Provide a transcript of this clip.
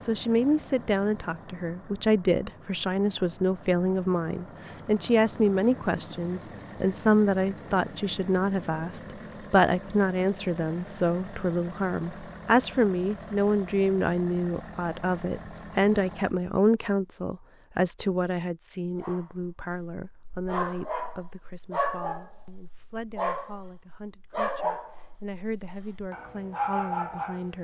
So she made me sit down and talk to her, which I did, for shyness was no failing of mine, and she asked me many questions, and some that I thought she should not have asked, but I could not answer them, so 'twere little harm. As for me, no one dreamed I knew aught of it, and I kept my own counsel as to what I had seen in the blue parlour on the night of the Christmas ball, and fled down the hall like a hunted creature, and I heard the heavy door clang hollowly behind her.